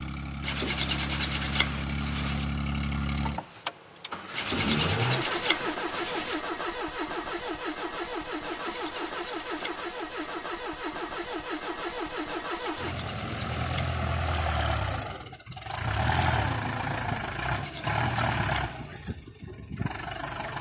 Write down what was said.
(no speech)